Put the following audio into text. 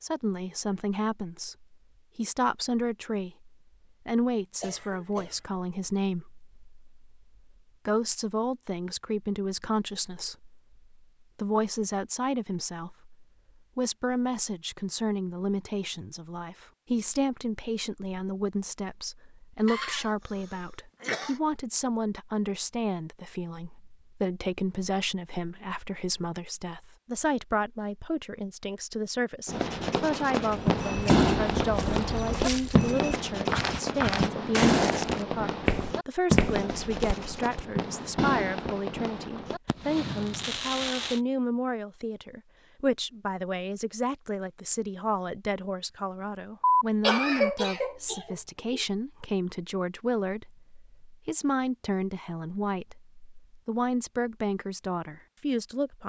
Suddenly, something happens. He stops under a tree and waits as for a voice calling his name. Ghosts of old things creep into his consciousness. The voices outside of himself whisper a message concerning the limitations of life. He stamped impatiently on the wooden steps and looked sharply about. He wanted someone to understand the feeling that had taken possession of him after his mother's death. The sight brought my poacher instincts to the surface, but I bottled them and trudged on until I came to the little church that stands at the entrance to the park. The first glimpse we get of Stratford is the spire of Holy Trinity. Then comes the tower of the new Memorial Theater, which, by the way, is exactly like the City Hall at Dead Horse, Colorado. When the moment of sophistication came to George Willard, his mind turned to Helen White, the Weinsberg banker's daughter. Refused to look upon